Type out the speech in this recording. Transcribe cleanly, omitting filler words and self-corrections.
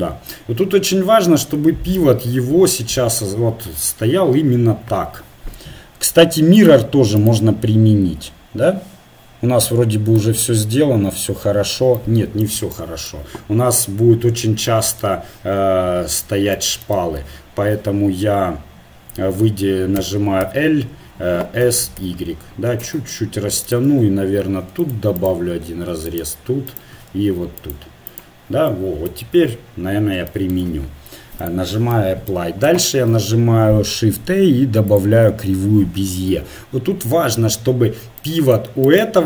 Да. Вот тут очень важно, чтобы пивот его сейчас вот стоял именно так. Кстати, mirror тоже можно применить. Да? У нас вроде бы уже все сделано, все хорошо. Нет, не все хорошо. У нас будет очень часто стоять шпалы. Поэтому я, выйдя, нажимаю L, S, Y. Да, чуть-чуть растяну и, наверное, тут добавлю один разрез. Тут и вот тут. Да, вот теперь, наверное, я применю. Нажимаю Apply. Дальше я нажимаю Shift-A и добавляю кривую Безье. Вот тут важно, чтобы пивот у этого